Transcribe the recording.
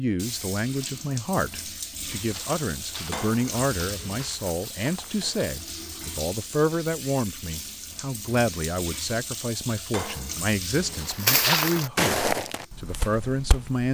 use the language of my heart to give utterance to the burning ardor of my soul, and to say, with all the fervor that warmed me, how gladly I would sacrifice my fortune, my existence, my every hope, to the furtherance of my